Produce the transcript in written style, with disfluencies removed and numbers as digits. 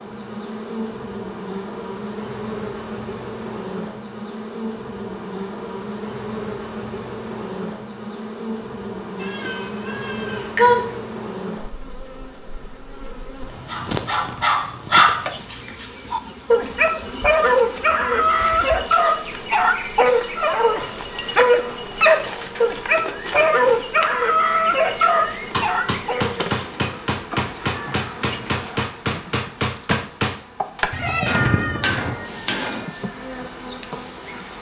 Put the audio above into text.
Come.